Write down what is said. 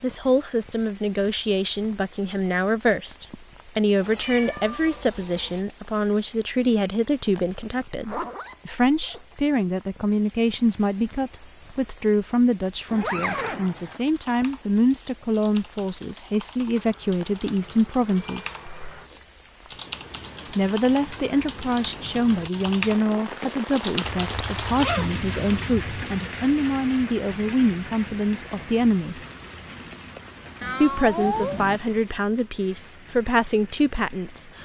This whole system of negotiation Buckingham now reversed, and he overturned every supposition upon which the treaty had hitherto been conducted. The French, fearing that their communications might be cut, withdrew from the Dutch frontier, and at the same time the Münster-Cologne forces hastily evacuated the eastern provinces. Nevertheless, the enterprise shown by the young general had the double effect of harshening his own troops and of undermining the overweening confidence of the enemy. 2 presents of £500 apiece for passing 2 patents